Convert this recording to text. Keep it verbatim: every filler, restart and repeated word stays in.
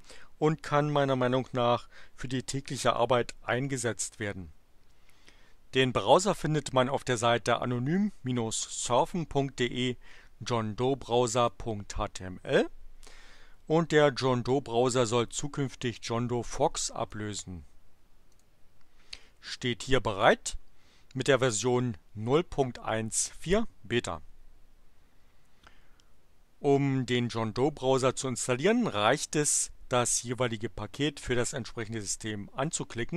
und kann meiner Meinung nach für die tägliche Arbeit eingesetzt werden. Den Browser findet man auf der Seite anonym Bindestrich surfen punkt de John Doe Browser punkt h t m l und der John Doe Browser soll zukünftig John Doe Fox ablösen. Steht hier bereit mit der Version null Punkt eins vier Beta. Um den John Doe Browser zu installieren, reicht es, das jeweilige Paket für das entsprechende System anzuklicken.